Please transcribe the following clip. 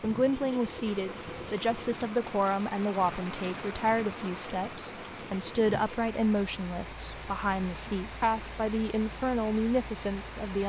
When Gwynplaine was seated, the Justice of the Quorum and the Wapentake retired a few steps, and stood upright and motionless behind the seat, cast by the infernal munificence of the